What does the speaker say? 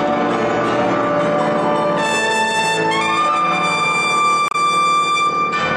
(no speech)